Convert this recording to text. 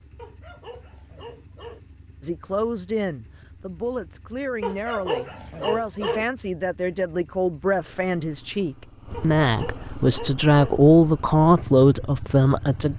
As he closed in, the bullets clearing narrowly, or else he fancied that their deadly cold breath fanned his cheek. Nag was to drag all the cartload of them at a